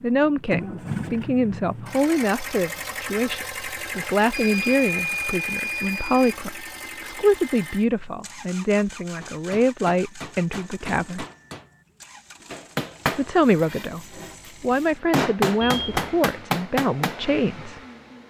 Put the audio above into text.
The Gnome King, thinking himself wholly master of the situation, was laughing and jeering at his prisoners when Polychrome, exquisitely beautiful and dancing like a ray of light, entered the cavern. But tell me, Ruggedo, why my friends have been wound with cords and bound with chains?